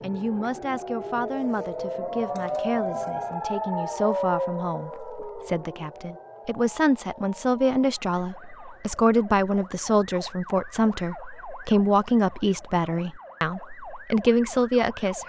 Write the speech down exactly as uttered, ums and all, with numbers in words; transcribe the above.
and you must ask your father and mother to forgive my carelessness in taking you so far from home," said the captain. It was sunset when Sylvia and Estralla, escorted by one of the soldiers from Fort Sumter, came walking up East Battery, and giving Sylvia a kiss,